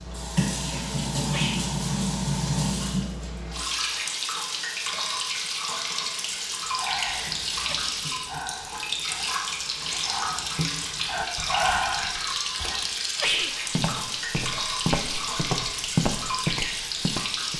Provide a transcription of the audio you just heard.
(no speech)